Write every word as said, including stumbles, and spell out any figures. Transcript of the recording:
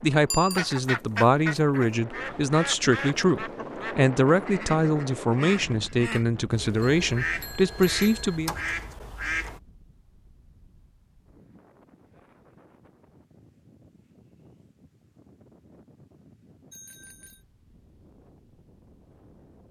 The hypothesis that the bodies are rigid is not strictly true, and directly tidal deformation is taken into consideration, it is perceived to be